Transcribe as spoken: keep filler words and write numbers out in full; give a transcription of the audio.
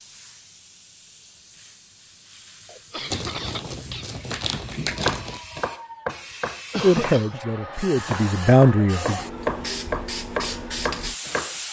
It hedged that appeared to be the boundary of the